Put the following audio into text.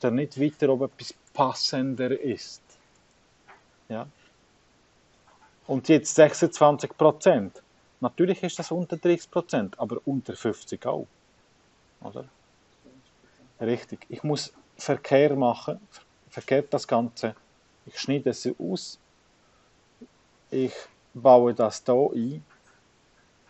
er nicht weiter, ob etwas passender ist. Ja. Und jetzt 26%. Natürlich ist das unter 30%, aber unter 50% auch. Oder? Richtig. Ich muss Verkehr machen, verkehrt das Ganze. Ich schneide es aus. Ich baue das hier ein.